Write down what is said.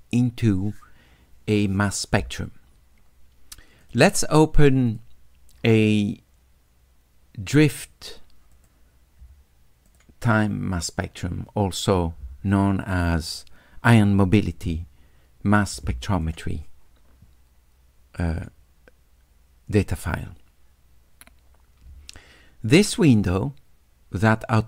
into a mass spectrum. Let's open a drift time mass spectrum, also known as ion mobility mass spectrometry data file. This window that